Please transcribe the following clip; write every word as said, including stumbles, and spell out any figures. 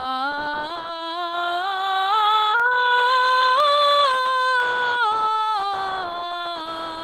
(no speech)